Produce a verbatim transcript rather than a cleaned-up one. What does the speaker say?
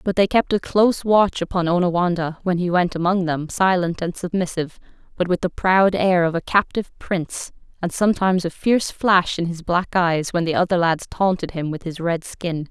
But they kept a close watch upon Onawandah when he went among them, silent and submissive, but with the proud air of a captive prince, and sometimes a fierce flash in his black eyes when the other lads taunted him with his red skin.